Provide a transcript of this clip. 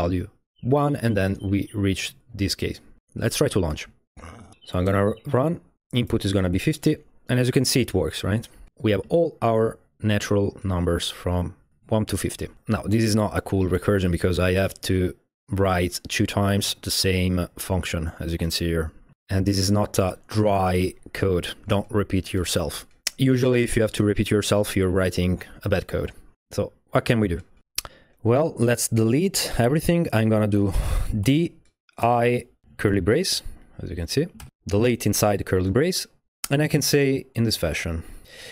value 1, and then we reach this case. Let's try to launch. So I'm gonna run, input is gonna be 50, and as you can see, it works, right? We have all our natural numbers from 1 to 50. Now, this is not a cool recursion because I have to write 2 times the same function, as you can see here. And this is not a dry code. Don't repeat yourself. Usually, if you have to repeat yourself, you're writing a bad code. So what can we do? Well, let's delete everything. I'm gonna do di curly brace, as you can see, delete inside the curly brace. And I can say in this fashion,